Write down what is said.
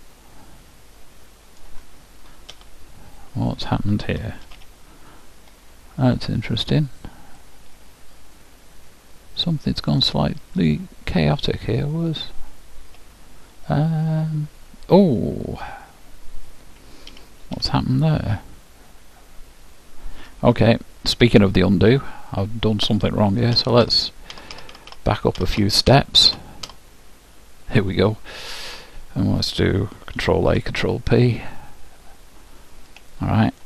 What's happened here? That's interesting. Something's gone slightly chaotic here. Oh, what's happened there? Okay, speaking of the undo, I've done something wrong here, so let's back up a few steps. Here we go. And let's do Control A, Control P. Alright.